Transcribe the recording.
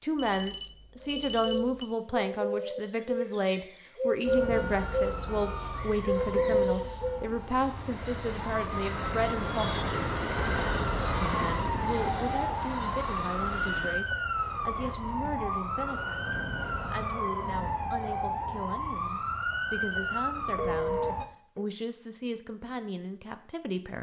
Two men, seated on a movable plank on which the victim is laid, were eating their breakfasts while waiting for the criminal. The repast consisted apparently of bread and sausages. The man, who, without being bitten by one of his race, as yet murdered his benefactor, and who, now unable to kill anyone, because his hands are bound, wishes to see his companion in captivity